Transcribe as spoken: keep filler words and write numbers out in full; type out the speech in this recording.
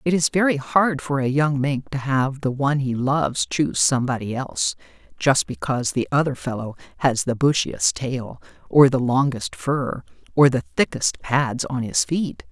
It is very hard for a young mink to have the one he loves choose somebody else, just because the other fellow has the bushiest tail, or the longest fur, or the thickest pads on his feet.